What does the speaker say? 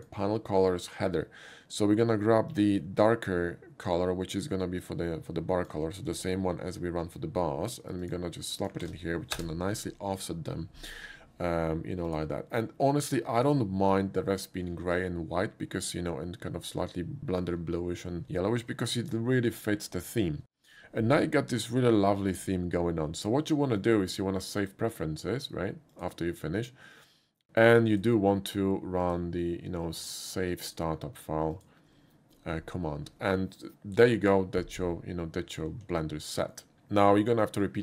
panel colors header. So we're gonna grab the darker color, which is gonna be for the bar color, so the same one as we run for the bars, and we're gonna just slap it in here, which is gonna nicely offset them, you know, like that. And honestly, I don't mind the rest being gray and white, because, you know, and kind of slightly blender bluish and yellowish, because it really fits the theme. And now you got this really lovely theme going on. So what you want to do is you want to save preferences, right, after you finish. And you do want to run the, you know, save startup file command. And there you go, that's your, you know, that's your Blender set. Now you're gonna have to repeat